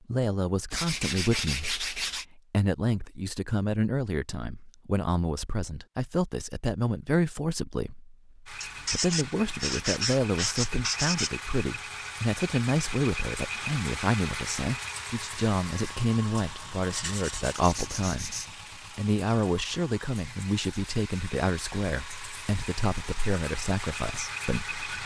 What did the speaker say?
Layla was constantly with me, and at length used to come at an earlier time, when Alma was present. I felt this at that moment very forcibly. But then the worst of it was that Layla was so confoundedly pretty, and had such a nice way with her that only if I knew what to say. Each dawn as it came and went brought us nearer to that awful time, and the hour was surely coming when we should be taken to the outer square, and to the top of the pyramid of sacrifice. But